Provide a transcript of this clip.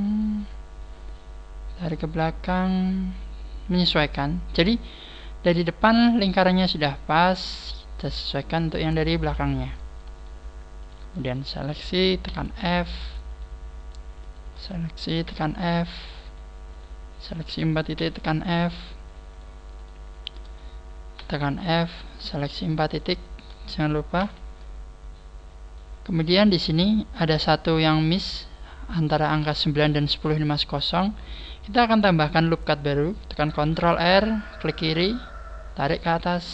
tarik ke belakang, menyesuaikan. Jadi dari depan lingkarannya sudah pas, kita sesuaikan untuk yang dari belakangnya. Kemudian seleksi, tekan F, seleksi, tekan F, seleksi 4 titik, tekan F, tekan F, seleksi 4 titik, jangan lupa. Kemudian di sini ada satu yang miss antara angka 9 dan 10 ini masih kosong. Kita akan tambahkan loop cut baru, tekan Ctrl R, klik kiri, tarik ke atas,